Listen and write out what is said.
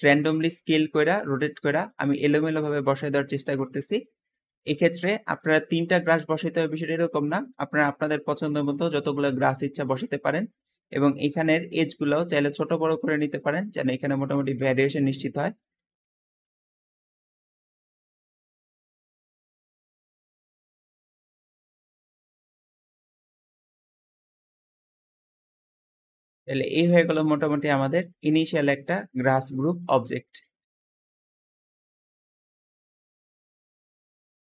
Randomly scale করা rotate করা আমি এলোমেলোভাবে বসায় দেওয়ার চেষ্টা করতেছি। এক্ষেত্রে আপনারা 3টা গ্রাস বসাইতে হবে বিষয়টা এরকম না, আপনারা আপনাদের পছন্দ মতো যতগুলো গ্রাস ইচ্ছা বসাতে পারেন এবং এখানের এজগুলোও চাইলে ছোট বড় করে নিতে পারেন যেন এখানে মোটামুটি ভ্যারিয়েশন নিশ্চিত হয়। তাহলে এই হয়ে গেল মোটামুটি আমাদের ইনিশিয়াল একটা গ্রাস গ্রুপ অবজেক্ট।